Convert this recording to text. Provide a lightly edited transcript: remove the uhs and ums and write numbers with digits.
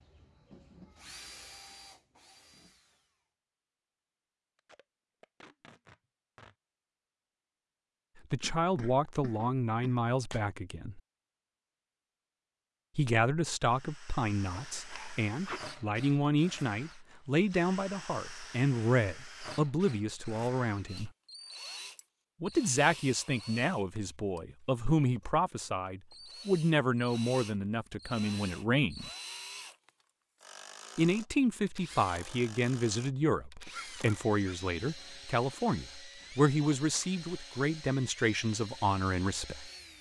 The child walked the long 9 miles back again. He gathered a stalk of pine knots and, lighting one each night, lay down by the hearth and read, oblivious to all around him. What did Zacchaeus think now of his boy, of whom he prophesied would never know more than enough to come in when it rained? In 1855, he again visited Europe, and 4 years later, California, where he was received with great demonstrations of honor and respect.